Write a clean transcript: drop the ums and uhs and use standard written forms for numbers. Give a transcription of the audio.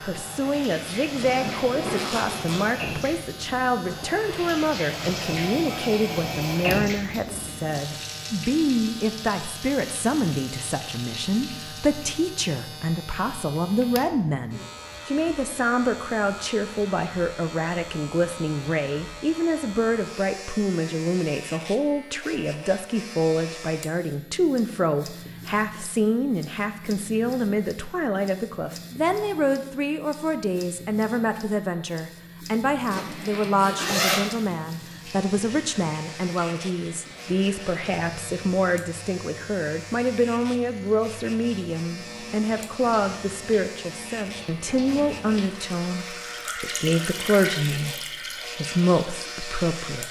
Pursuing a zigzag course across the marketplace, the child returned to her mother and communicated what the mariner had said. Be, if thy spirit summon thee to such a mission, the teacher and apostle of the red men. She made the somber crowd cheerful by her erratic and glistening ray, even as a bird of bright plumage illuminates a whole tree of dusky foliage by darting to and fro, half seen and half concealed amid the twilight of the cliff. Then they rode 3 or 4 days and never met with adventure, and by hap they were lodged with a gentle man, that was a rich man and well at ease. These, perhaps, if more distinctly heard, might have been only a grosser medium, and have clogged the spiritual sense. Continual undertone that gave the clergyman his most appropriate